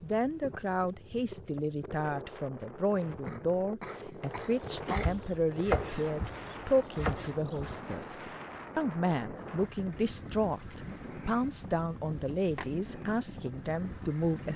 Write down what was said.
Then the crowd hastily retired from the drawing room door, at which the Emperor reappeared, talking to the hostess. The young man, looking distraught, pounced down on the ladies, asking them to move aside.